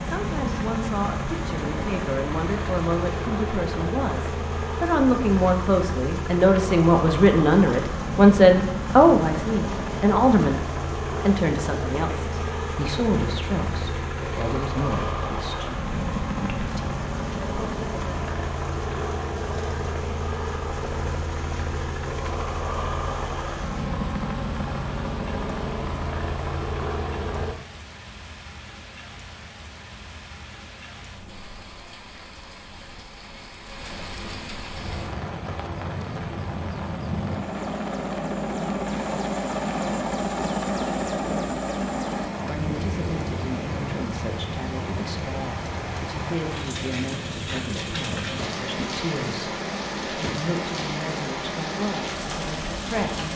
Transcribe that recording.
Sometimes one saw a picture in the paper and wondered for a moment who the person was. But on looking more closely and noticing what was written under it, one said, "Oh, I see, an alderman," and turned to something else. He sold his strokes, while there was no question.